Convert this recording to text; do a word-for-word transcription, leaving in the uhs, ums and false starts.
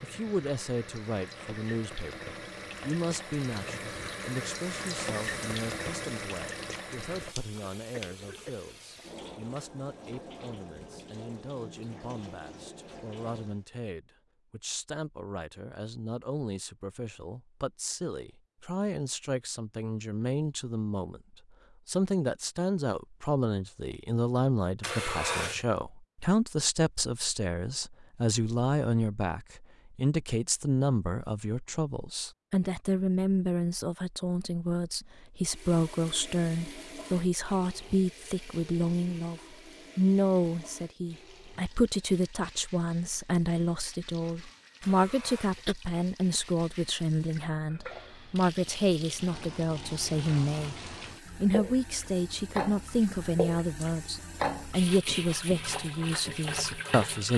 If you would essay to write for the newspaper, you must be natural and express yourself in your accustomed way without putting on airs or frills. You must not ape ornaments and indulge in bombast or rhodomontade, which stamp a writer as not only superficial, but silly. Try and strike something germane to the moment, something that stands out prominently in the limelight of the passing show. Count the steps of stairs as you lie on your back indicates the number of your troubles. And at the remembrance of her taunting words, his brow grows stern, though his heart beat thick with longing love. "No," said he, "I put it to the touch once, and I lost it all." Margaret took up the pen and scrawled with trembling hand. Margaret Hale is not the girl to say him nay. In her weak state she could not think of any other words, and yet she was vexed to use these.